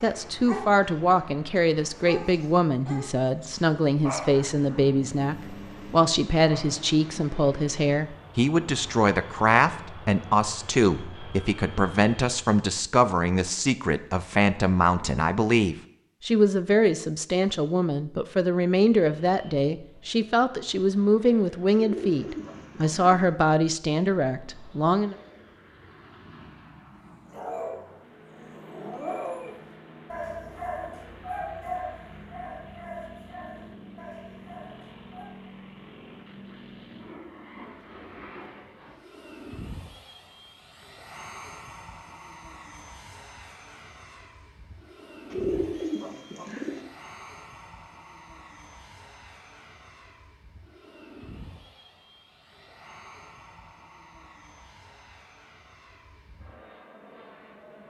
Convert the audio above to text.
"That's too far to walk and carry this great big woman," he said, snuggling his face in the baby's neck, while she patted his cheeks and pulled his hair. "He would destroy the craft, and us too, if he could prevent us from discovering the secret of Phantom Mountain, I believe." She was a very substantial woman, but for the remainder of that day, she felt that she was moving with winged feet. I saw her body stand erect, long enough.